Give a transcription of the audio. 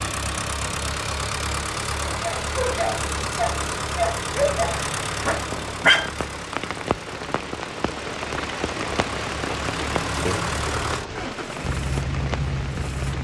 (no speech)